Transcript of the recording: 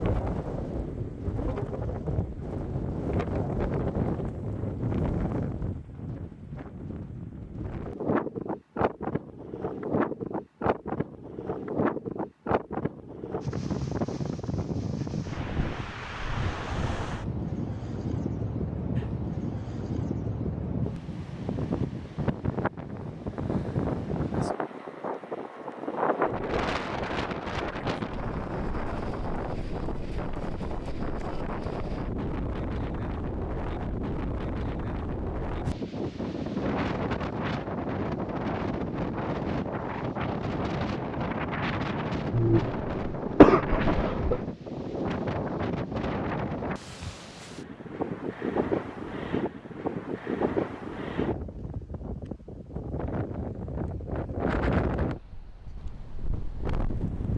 (no speech)